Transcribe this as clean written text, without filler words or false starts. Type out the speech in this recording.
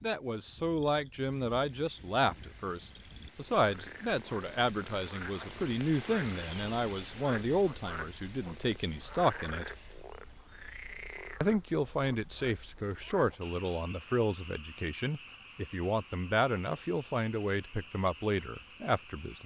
That was so like Jim that I just laughed at first. Besides, that sort of advertising was a pretty new thing then, and I was one of the old-timers who didn't take any stock in it. I think you'll find it safe to go short a little on the frills of education. If you want them bad enough, you'll find a way to pick them up later, after business.